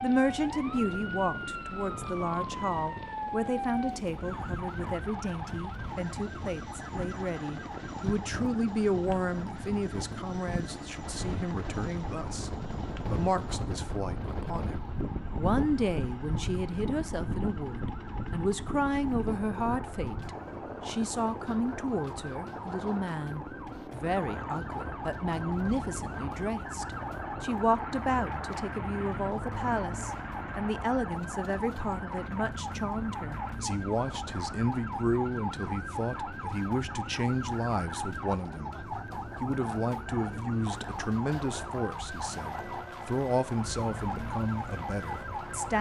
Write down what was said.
The merchant and Beauty walked towards the large hall, where they found a table covered with every dainty and 2 plates laid ready. He would truly be a worm if any of his comrades should see him returning thus. The marks of his flight upon him. One day, when she had hid herself in a wood and was crying over her hard fate, she saw coming towards her a little man, very ugly but magnificently dressed. She walked about to take a view of all the palace, and the elegance of every part of it much charmed her. As he watched, his envy grew until he thought that he wished to change lives with one of them. He would have liked to have used a tremendous force, he said, throw off himself and become a better.